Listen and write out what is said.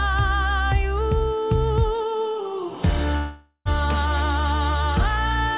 (no speech)